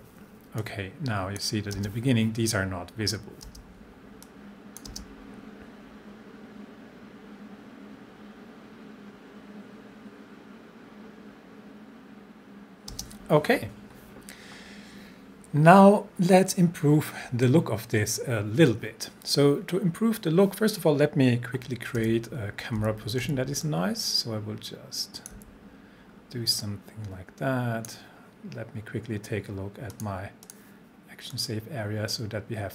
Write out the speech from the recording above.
Okay, now you see that in the beginning these are not visible. Okay, now let's improve the look of this a little bit. So to improve the look, first of all, let me quickly create a camera position that is nice. So I will just do something like that. Let me quickly take a look at my action save area so that we have